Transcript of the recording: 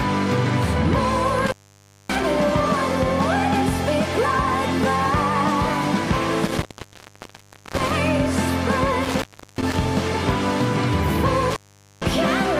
(no speech)